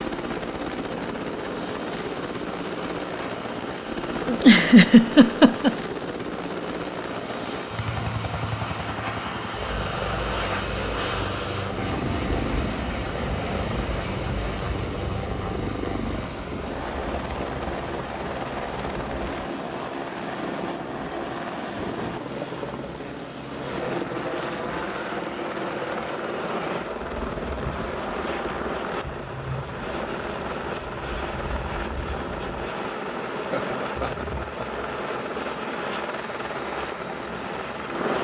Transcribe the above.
(no speech)